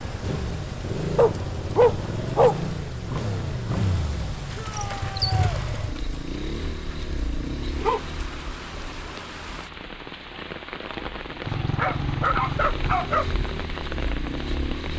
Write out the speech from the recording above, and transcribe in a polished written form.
(no speech)